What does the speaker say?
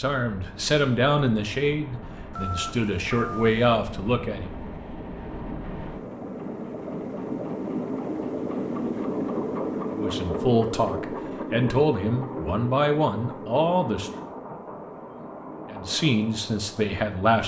armed, set him down in the shade, then stood a short way off to look at him. He was in full talk, and told him, one by one, all the and seen since they had last